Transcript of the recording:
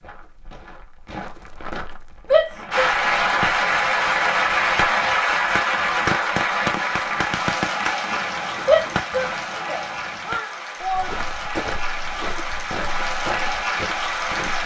(no speech)